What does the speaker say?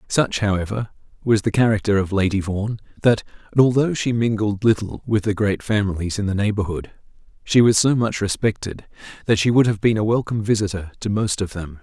Such, however, was the character of Lady Vaughan that, although she mingled little with the great families in the neighbourhood, she was so much respected that she would have been a welcome visitor to most of them.